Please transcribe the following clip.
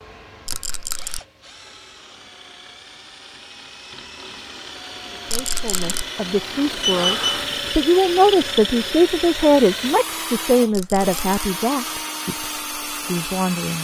Gracefulness of the true squirrel, but you will notice that the shape of his head is much the same as that of Happy Jack. He's wandering.